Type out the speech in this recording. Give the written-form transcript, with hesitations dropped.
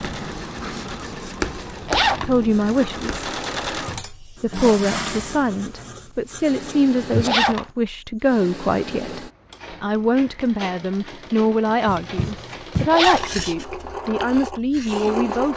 I told you my wishes." The poor wretch was silent, but still it seemed as though he did not wish to go quite yet. "I won't compare them, nor will I argue. But I like the Duke. I must leave you, or we both